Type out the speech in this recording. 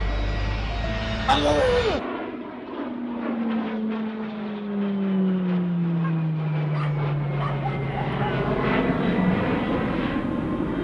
(no speech)